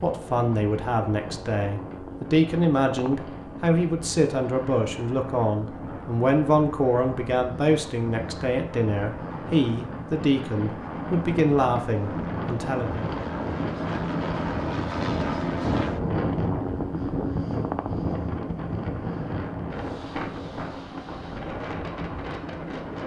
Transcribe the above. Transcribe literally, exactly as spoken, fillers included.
What fun they would have next day. The deacon imagined how he would sit under a bush and look on, and when Von Koren began boasting next day at dinner, he, the deacon, would begin laughing and telling him.